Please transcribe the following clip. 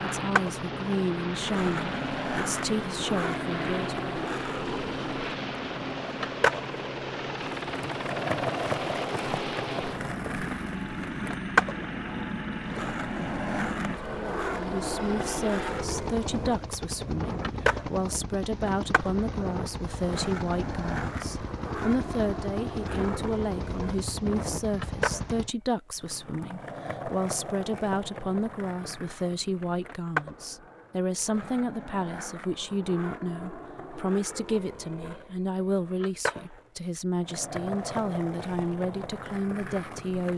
Its eyes were green and shiny, its teeth showed through vertebrae. On the smooth surface, 30 ducks were swimming, while spread about upon the grass were 30 white gulls. On the third day he came to a lake on whose smooth surface 30 ducks were swimming, while spread about upon the grass were 30 white garments. There is something at the palace of which you do not know. Promise to give it to me, and I will release you to His Majesty and tell him that I am ready to claim the debt he owes